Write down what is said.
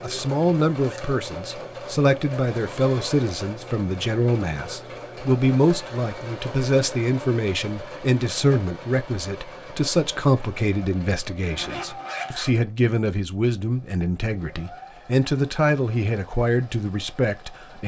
a small number of persons, selected by their fellow citizens from the general mass, will be most likely to possess the information and discernment requisite to such complicated investigations. He had given of his wisdom and integrity, and to the title he had acquired to the respect